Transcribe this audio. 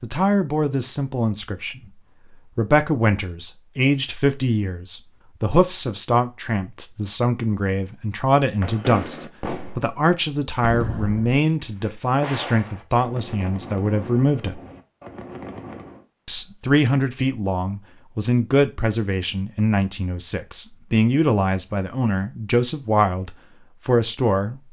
The tire bore this simple inscription: Rebecca Winters, aged 50 years. The hoofs of stock tramped the sunken grave and trod it into dust, but the arch of the tire remained to defy the strength of thoughtless hands that would have removed it. 300 feet long, was in good preservation in 1906, being utilized by the owner, Joseph Wilde, for a store